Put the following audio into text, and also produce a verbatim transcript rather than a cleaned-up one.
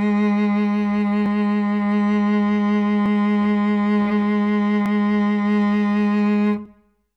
(no speech)